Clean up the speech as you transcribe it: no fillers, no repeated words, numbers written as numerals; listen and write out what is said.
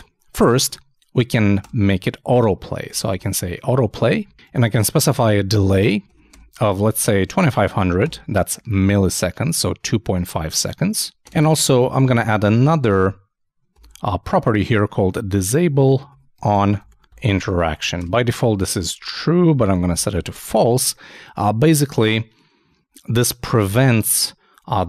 First, we can make it autoplay. So I can say autoplay, and I can specify a delay of, let's say, 2500. That's milliseconds, so 2.5 seconds. And also, I'm going to add another property here called disable on interaction. By default, this is true, but I'm going to set it to false. Basically, this prevents